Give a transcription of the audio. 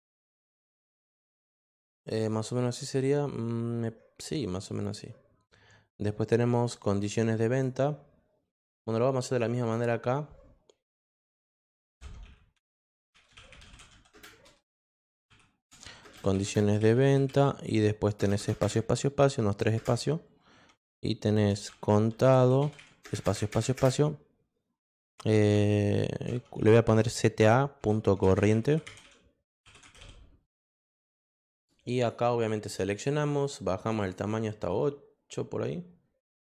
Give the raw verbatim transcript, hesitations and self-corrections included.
Eh, más o menos así sería. Mm, me- sí, más o menos así. Después tenemos condiciones de venta. Bueno, lo vamos a hacer de la misma manera acá. Condiciones de venta. Y después tenés espacio, espacio, espacio. Unos tres espacios. Y tenés contado. Espacio, espacio, espacio. Eh, le voy a poner cta.corriente. Y acá obviamente seleccionamos. Bajamos el tamaño hasta ocho por ahí.